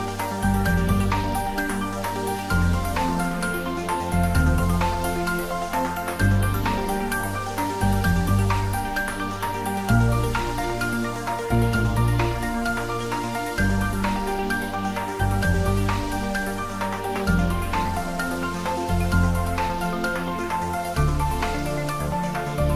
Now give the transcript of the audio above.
(no speech)